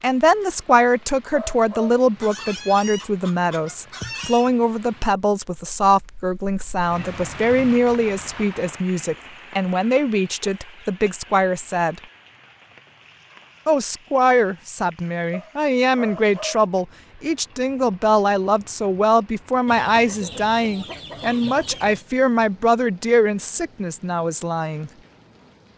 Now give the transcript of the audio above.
And then the squire took her toward the little brook that wandered through the meadows, flowing over the pebbles with a soft, gurgling sound that was very nearly as sweet as music. And when they reached it, the big squire said, "Oh, Squire," sobbed Mary, "I am in great trouble. Each dingle bell I loved so well before my eyes is dying, and much I fear my brother dear in sickness now is lying."